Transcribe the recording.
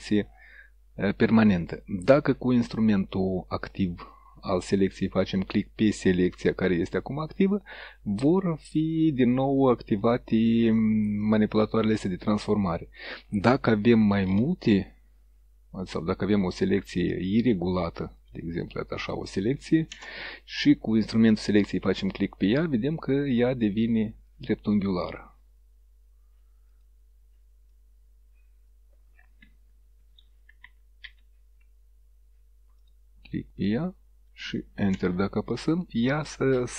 selecție permanentă. Dacă cu instrumentul activ al selecției facem click pe selecția care este acum activă, vor fi din nou activate manipulatoarele astea de transformare. Dacă avem mai multe, sau dacă avem o selecție iregulată, de exemplu, așa o selecție, și cu instrumentul selecției facem click pe ea, vedem că ea devine dreptunghiulară. Click pe ea și Enter dacă apăsăm, ea